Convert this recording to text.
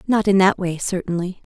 Not in that way, certainly.